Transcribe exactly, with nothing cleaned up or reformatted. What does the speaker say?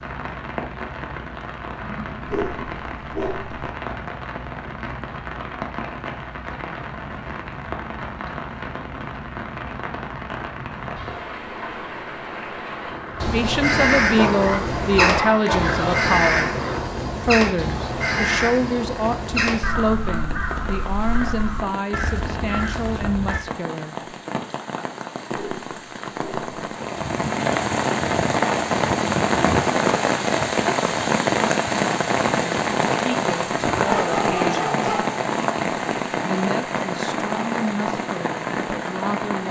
Patience of a beagle, the intelligence of a collie. Shoulders. The shoulders ought to be sloping, the arms and thighs substantial and muscular. Equal to all occasions. The neck is strong and muscular, but rather